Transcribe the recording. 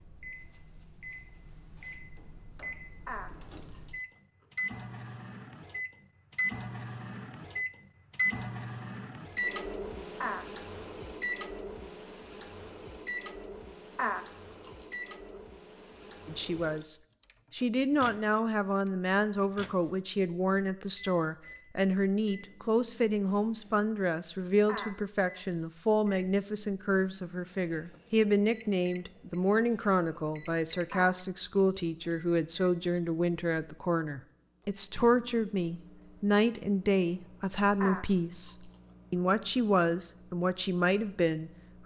She was. She did not now have on the man's overcoat which he had worn at the store, and her neat, close-fitting homespun dress revealed to perfection the full, magnificent curves of her figure. He had been nicknamed the Morning Chronicle by a sarcastic schoolteacher who had sojourned a winter at the corner. It's tortured me. Night and day, I've had no peace. In what she was, and what she might have been,